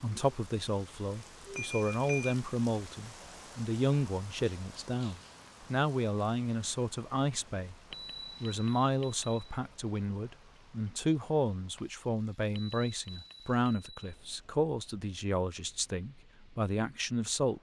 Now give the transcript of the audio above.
On top of this old floor, we saw an old emperor molten and a young one shedding its down. Now we are lying in a sort of ice bay, whereas a mile or so of pack to windward, and two horns which form the bay embracing a brown of the cliffs, caused, the geologists think, by the action of salt